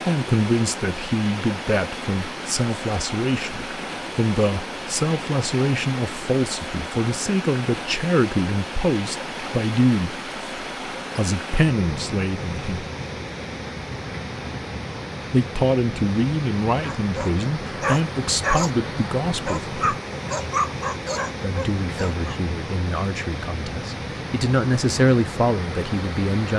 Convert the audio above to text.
I'm convinced that he will be dead from self-laceration, from the self-laceration of falsity for the sake of the charity imposed by duty, as a penance laid on him. They taught him to read and write in prison and expounded the gospel. When duty favored Hubert in an archery contest, it did not necessarily follow that he would be unjust.